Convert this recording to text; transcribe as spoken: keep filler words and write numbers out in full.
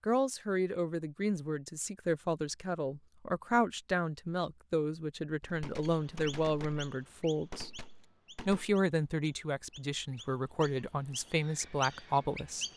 Girls hurried over the greensward to seek their father's cattle, or crouched down to milk those which had returned alone to their well-remembered folds. No fewer than thirty-two expeditions were recorded on his famous black obelisk.